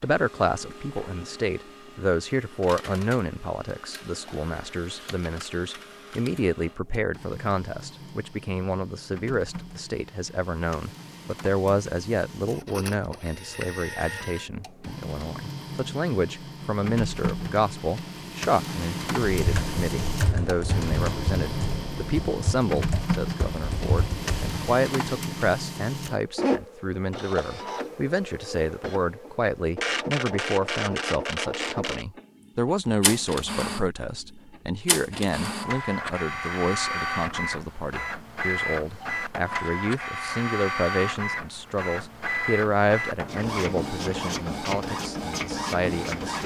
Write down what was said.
a better class of people in the state, those heretofore unknown in politics, the schoolmasters, the ministers, immediately prepared for the contest, which became one of the severest the state has ever known. But there was as yet little or no anti-slavery agitation in Illinois. Such language from a minister of the gospel shocked and infuriated the committee and those whom they represented. The people assembled, says Governor Ford, and quietly took the press and types and threw them into the river. We venture to say that the word quietly never before found itself in such company. There was no resource but a protest, and here again Lincoln uttered the voice of the conscience of the party. Years old, after a youth of singular privations and struggles, he had arrived at an enviable position in the politics and the society of the state.